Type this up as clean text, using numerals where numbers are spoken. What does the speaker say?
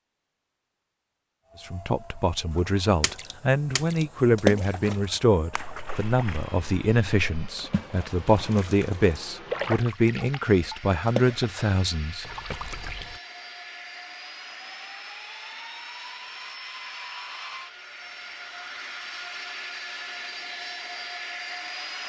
from top to bottom would result, and when equilibrium had been restored, the number of the inefficients at the bottom of the abyss would have been increased by hundreds of thousands.